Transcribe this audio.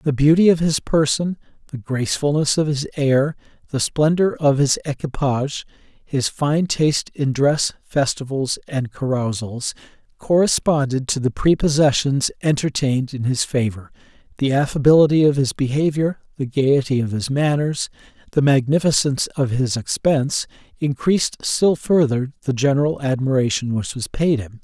The beauty of his person, the gracefulness of his air, the splendor of his equipage, his fine taste in dress, festivals, and carousals, corresponded to the prepossessions entertained in his favor. The affability of his behavior, the gaiety of his manners, the magnificence of his expense, increased still further the general admiration which was paid him.